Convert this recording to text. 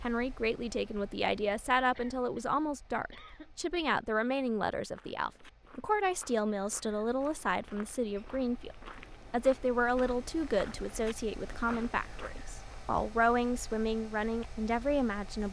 Henry, greatly taken with the idea, sat up until it was almost dark, chipping out the remaining letters of the alphabet. The Cordi steel mills stood a little aside from the city of Greenfield, as if they were a little too good to associate with common factories. All rowing, swimming, running, and every imaginable